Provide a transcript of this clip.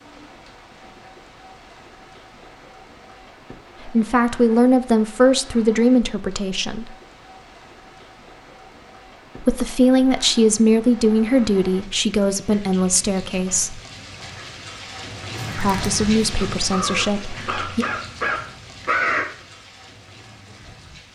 In fact, we learn of them first through the dream interpretation. With the feeling that she is merely doing her duty, she goes up an endless staircase. Practice of newspaper censorship.